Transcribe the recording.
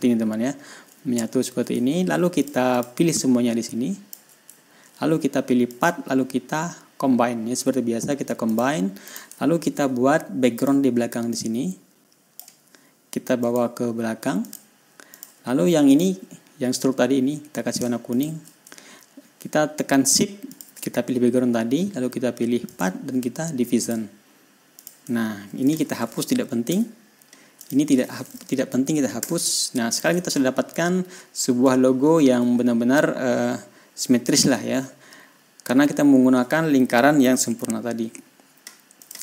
Ini teman ya, menyatu seperti ini. Lalu kita pilih semuanya di sini. Lalu kita pilih path, lalu kita combine. Ya, seperti biasa kita combine. Lalu kita buat background di belakang di sini. Kita bawa ke belakang. Lalu yang ini, yang stroke tadi ini kita kasih warna kuning. Kita tekan shift, kita pilih background tadi, lalu kita pilih path dan kita division. Nah, ini kita hapus, tidak penting. Ini tidak penting kita hapus. Nah, sekarang kita sudah dapatkan sebuah logo yang benar-benar simetris lah ya. Karena kita menggunakan lingkaran yang sempurna tadi.